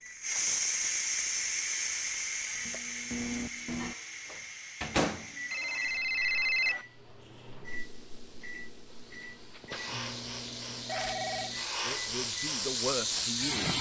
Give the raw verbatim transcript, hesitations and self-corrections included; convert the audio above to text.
It will be the worst for you.